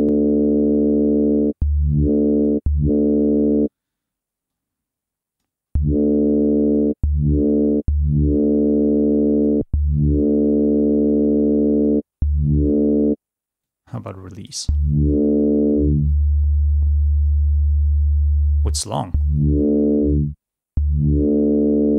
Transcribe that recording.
How about release? It's long.